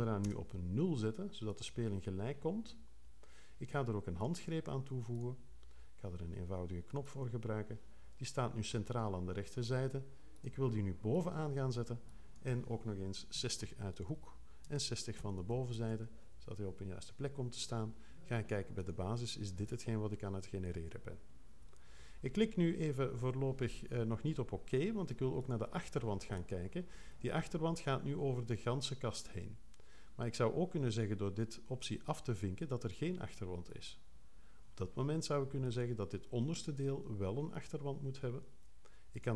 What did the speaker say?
We gaan nu op een 0 zetten, zodat de speling gelijk komt. Ik ga er ook een handgreep aan toevoegen. Ik ga er een eenvoudige knop voor gebruiken. Die staat nu centraal aan de rechterzijde. Ik wil die nu bovenaan gaan zetten en ook nog eens 60 uit de hoek en 60 van de bovenzijde, zodat hij op een juiste plek komt te staan. Ga ik kijken bij de basis, is dit hetgeen wat ik aan het genereren ben. Ik klik nu even voorlopig nog niet op oké, want ik wil ook naar de achterwand gaan kijken. Die achterwand gaat nu over de ganse kast heen. Maar ik zou ook kunnen zeggen door dit optie af te vinken dat er geen achterwand is. Op dat moment zou ik kunnen zeggen dat dit onderste deel wel een achterwand moet hebben.